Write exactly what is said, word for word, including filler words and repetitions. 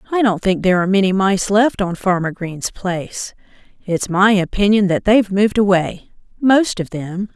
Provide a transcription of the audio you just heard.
I don't think there are many mice left on Farmer Green's place. It's my opinion that they've moved away, most of them.